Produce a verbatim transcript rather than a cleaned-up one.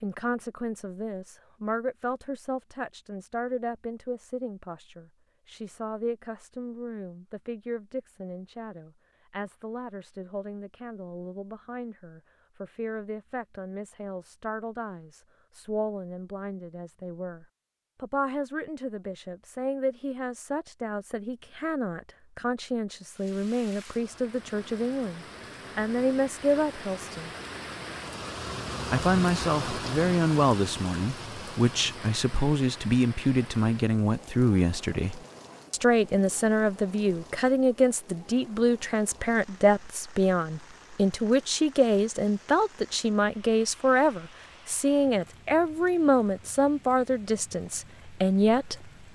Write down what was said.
In consequence of this, Margaret felt herself touched and started up into a sitting posture. She saw the accustomed room, the figure of Dixon in shadow, as the latter stood holding the candle a little behind her for fear of the effect on Miss Hale's startled eyes, swollen and blinded as they were. "Papa has written to the bishop, saying that he has such doubts that he cannot conscientiously remain a priest of the Church of England, and that he must give up Helston." "I find myself very unwell this morning, which I suppose is to be imputed to my getting wet through yesterday." Straight in the center of the view, cutting against the deep blue transparent depths beyond, into which she gazed and felt that she might gaze forever, seeing at every moment some farther distance, and yet